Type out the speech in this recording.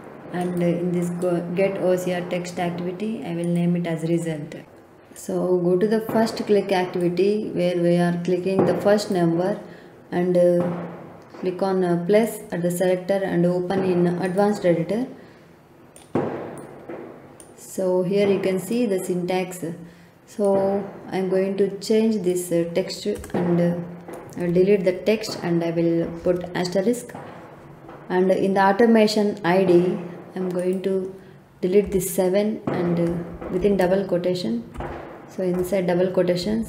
and in this get OCR text activity I will name it as result. So go to the first click activity where we are clicking the first number and click on plus at the selector and open in advanced editor. So here you can see the syntax. So I am going to change this text and I will delete the text and I will put asterisk, and in the automation ID I am going to delete this 7 and within double quotation. So inside double quotations